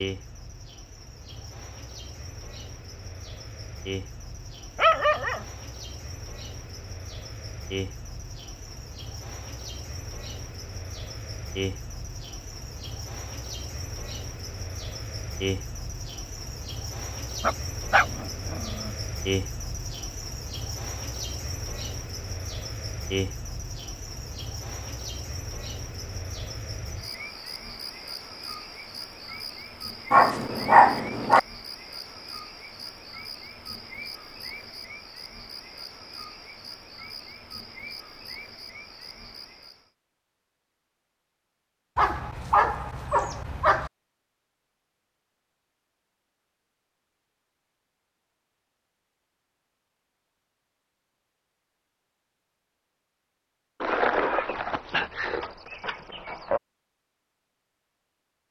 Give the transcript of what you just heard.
(no speech)